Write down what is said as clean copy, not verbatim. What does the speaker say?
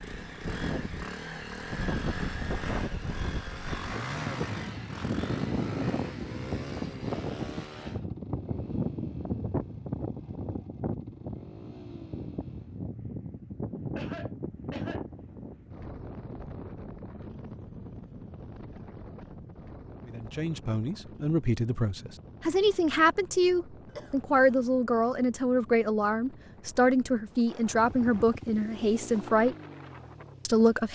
Changed ponies and repeated the process. Has anything happened to you? Inquired the little girl in a tone of great alarm, starting to her feet and dropping her book in her haste and fright. A look of